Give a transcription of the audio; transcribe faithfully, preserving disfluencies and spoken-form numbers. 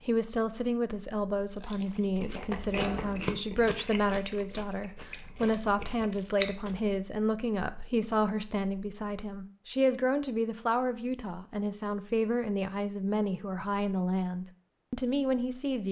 He was still sitting with his elbows upon his knees, considering how he should broach the matter to his daughter, when a soft hand was laid upon his, and looking up, he saw her standing beside him. She has grown to be the flower of Utah, and has found favor in the eyes of many who are high in the land. "To me when he sees